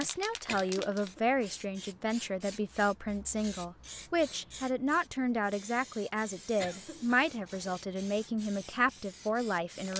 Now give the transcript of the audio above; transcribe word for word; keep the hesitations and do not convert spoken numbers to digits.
must now tell you of a very strange adventure that befell Prince Zingle, which, had it not turned out exactly as it did, might have resulted in making him a captive for life in a